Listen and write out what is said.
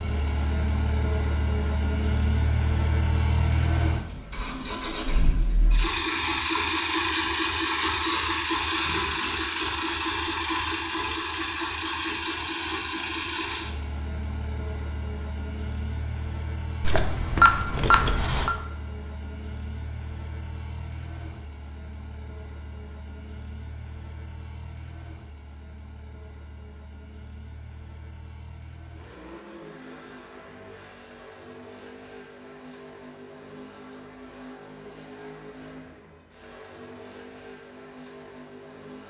(no speech)